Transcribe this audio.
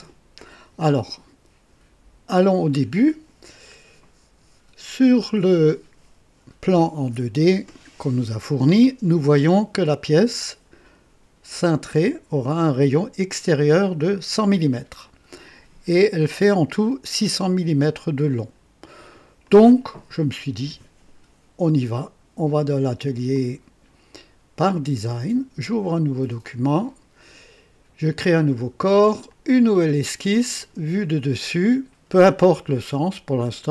Alors, allons au début. Sur le plan en 2D qu'on nous a fourni, nous voyons que la pièce cintrée aura un rayon extérieur de 100 mm. Et elle fait en tout 600 mm de long. Donc, je me suis dit, on y va. On va dans l'atelier par design. J'ouvre un nouveau document. Je crée un nouveau corps, une nouvelle esquisse, vue de dessus. Peu importe le sens pour l'instant.